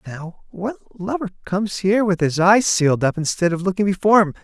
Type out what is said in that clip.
Now, what lover comes here with his eyes sealed up instead of looking before him?